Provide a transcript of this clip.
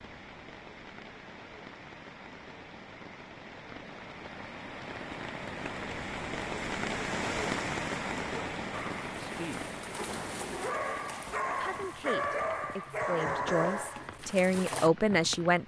Cousin Kate, exclaimed Joyce, tearing it open as she went